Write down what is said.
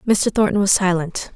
Mr. Thornton was silent.